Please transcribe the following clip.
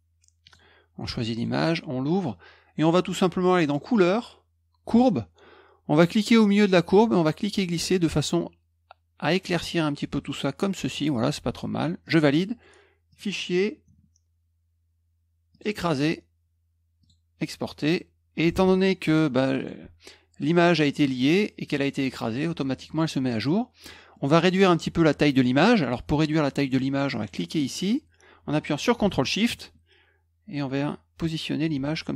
On choisit l'image, on l'ouvre, et on va tout simplement aller dans Couleurs, Courbe. On va cliquer au milieu de la courbe, et on va cliquer glisser de façon à éclaircir un petit peu tout ça comme ceci. Voilà, c'est pas trop mal. Je valide. Fichier, écraser, exporter. Et étant donné que l'image a été liée et qu'elle a été écrasée, automatiquement elle se met à jour. On va réduire un petit peu la taille de l'image. Alors pour réduire la taille de l'image, on va cliquer ici, en appuyant sur CTRL-SHIFT, et on va positionner l'image comme